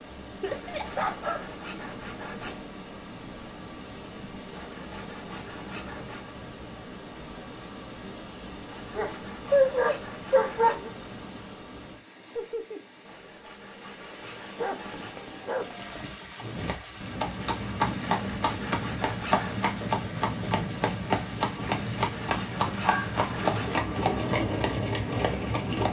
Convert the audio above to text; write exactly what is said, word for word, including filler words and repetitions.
(no speech)